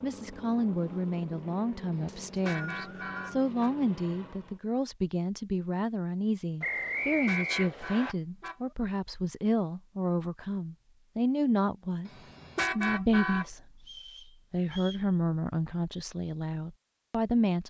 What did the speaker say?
Mrs. Collingwood remained a long time upstairs, so long indeed that the girls began to be rather uneasy, fearing that she had fainted, or perhaps was ill or overcome, they knew not what. "My babies," they heard her murmur unconsciously aloud. By the mantel